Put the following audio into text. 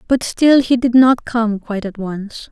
But still he did not come quite at once.